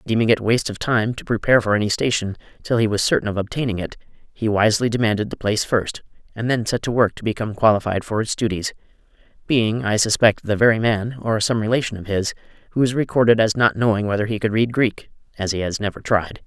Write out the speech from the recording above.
Deeming it waste of time to prepare for any station till he was certain of obtaining it, he wisely demanded the place first, and then set to work to become qualified for its duties, being, I suspect, the very man, or some relation of his, who is recorded as not knowing whether he could read Greek, as he has never tried.